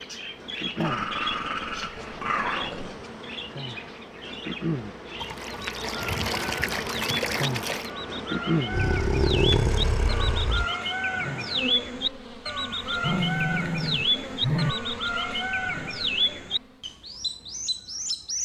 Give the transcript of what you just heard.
(no speech)